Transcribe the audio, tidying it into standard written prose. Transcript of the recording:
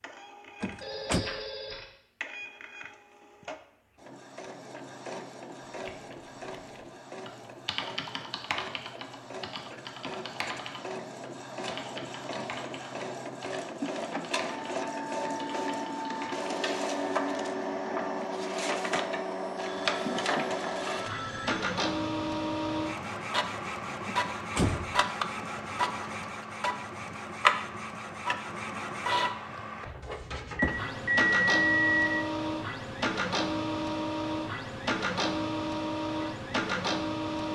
(no speech)